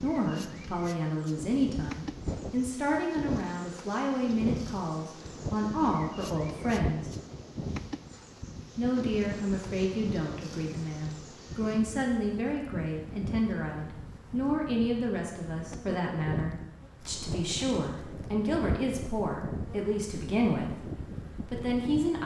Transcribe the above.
nor, Pollyanna lose any time in starting on a round of flyaway minute calls on all her old friends. No, dear, I'm afraid you don't, agreed the man, growing suddenly very grave and tender-eyed, nor any of the rest of us, for that matter. To be sure, and Gilbert is poor, at least to begin with, but then he's an